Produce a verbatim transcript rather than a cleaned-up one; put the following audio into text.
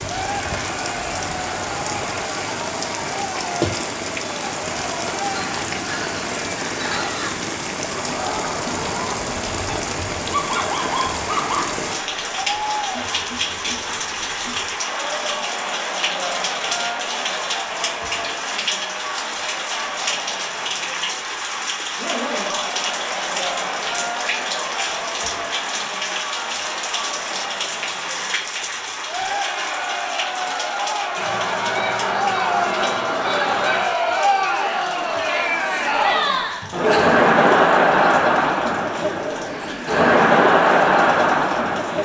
(no speech)